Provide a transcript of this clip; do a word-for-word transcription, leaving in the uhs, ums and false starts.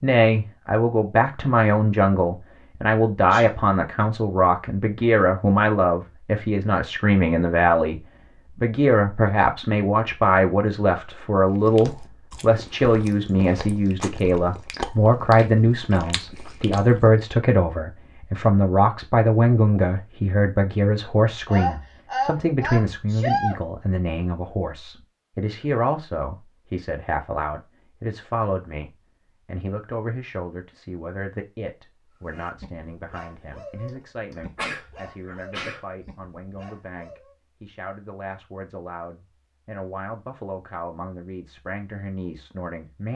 Nay, I will go back to my own jungle, and I will die upon the Council Rock, and Bagheera, whom I love, if he is not screaming in the valley. Bagheera, perhaps, may watch by what is left for a little, lest Chill use me as he used Akela." More cried the new smells. The other birds took it over, and from the rocks by the Wengunga he heard Bagheera's hoarse scream, something between the scream of an eagle and the neighing of a horse. "It is here also," he said half aloud. "It has followed me." And he looked over his shoulder to see whether the it were not standing behind him. In his excitement, as he remembered the fight on Wengunga Bank, he shouted the last words aloud, and a wild buffalo cow among the reeds sprang to her knees, snorting, "Man!"